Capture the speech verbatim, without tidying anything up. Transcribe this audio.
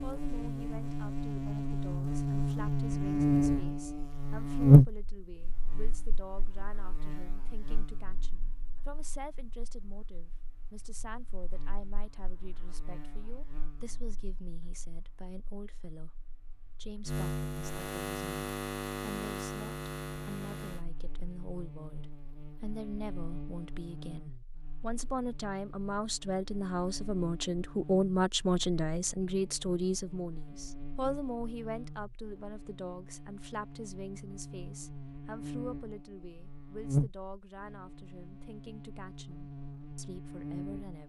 All know he went up to one of the dogs and flapped his wings in his face, and flew up a little way, whilst the dog ran after him, thinking to catch him. From a self-interested motive, Mister Sandford, that I might have a greater respect for you. This was give me, he said, by an old fellow, James Parkins, that was his name, and there is not another like it in the whole world, and there never won't be again. Once upon a time, a mouse dwelt in the house of a merchant who owned much merchandise and great stories of monies. Furthermore, he went up to one of the dogs and flapped his wings in his face, and flew up a little way, whilst the dog ran after him, thinking to catch him. Sleep forever and ever.